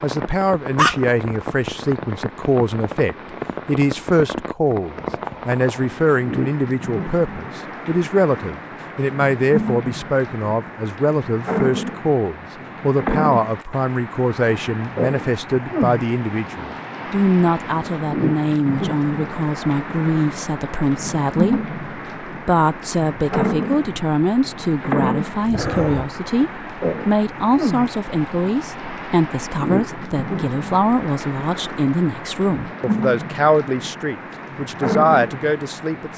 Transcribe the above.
has the power of initiating a fresh sequence of cause and effect. It is first cause, and as referring to an individual purpose, it is relative, and it may therefore be spoken of as relative first cause, or the power of primary causation manifested by the individual. "Do not utter that name, which only recalls my grief," said the prince sadly. But Becafico, determined to gratify his curiosity, made all sorts of inquiries and discovered that Gilliflower was lodged in the next room. For those cowardly streets which desire to go to sleep at